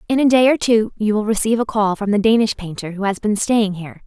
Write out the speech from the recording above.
In a day or two, you will receive a call from the Danish painter who has been staying here.